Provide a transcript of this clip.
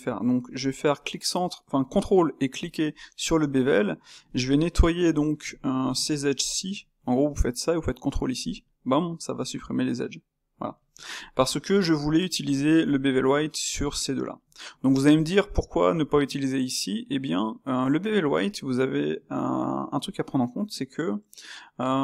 faire. Donc je vais faire clic centre, enfin CTRL et cliquer sur le bevel. Je vais nettoyer donc ces edges-ci. En gros, vous faites ça et vous faites CTRL ici. Bam, ça va supprimer les edges. Voilà. Parce que je voulais utiliser le bevel white sur ces deux-là. Donc vous allez me dire pourquoi ne pas utiliser ici. Eh bien, le bevel white, vous avez un truc à prendre en compte, c'est que